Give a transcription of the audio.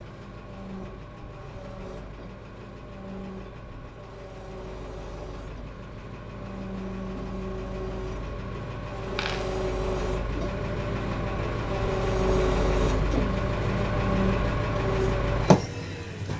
(no speech)